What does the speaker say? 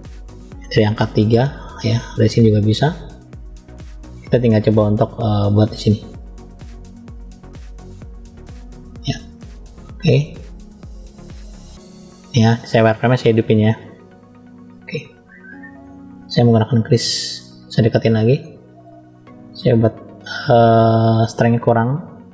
dari angka 3 ya, dari sini juga bisa. Kita tinggal coba untuk buat di sini ya. Oke ya, saya wireframe saya hidupin ya. Oke, saya menggunakan kris, saya deketin lagi, saya buat strength kurang